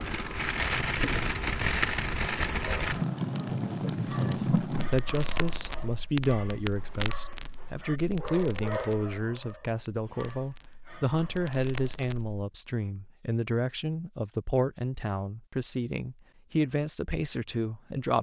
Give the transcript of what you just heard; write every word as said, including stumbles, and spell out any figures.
That justice must be done at your expense. After getting clear of the enclosures of Casa del Corvo, the hunter headed his animal upstream, in the direction of the port and town preceding. He advanced a pace or two and dropped